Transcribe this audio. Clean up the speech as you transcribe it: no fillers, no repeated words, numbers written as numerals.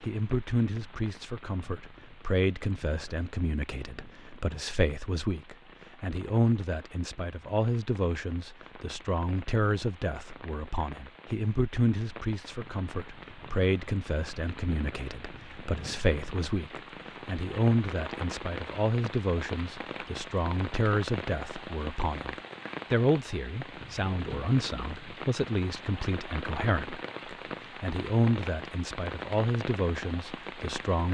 He importuned his priests for comfort, prayed, confessed, and communicated, but his faith was weak, and he owned that, in spite of all his devotions, the strong terrors of death were upon him. He importuned his priests for comfort, prayed, confessed, and communicated, but his faith was weak, and he owned that, in spite of all his devotions, the strong terrors of death were upon him. Their old theory, sound or unsound, was at least complete and coherent, and he owned that, in spite of all his devotions, the strong